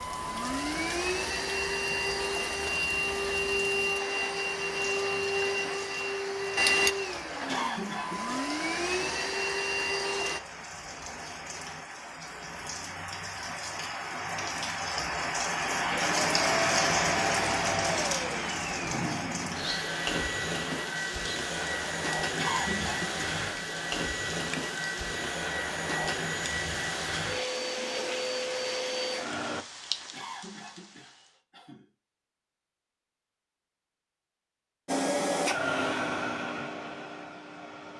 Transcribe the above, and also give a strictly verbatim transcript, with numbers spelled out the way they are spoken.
(no speech)